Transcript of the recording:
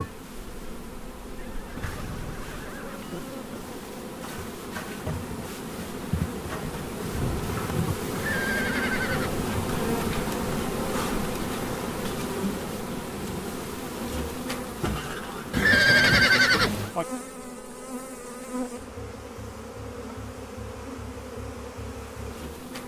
(no speech)